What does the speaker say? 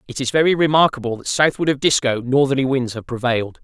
It is very remarkable that southward of Disco northerly winds have prevailed.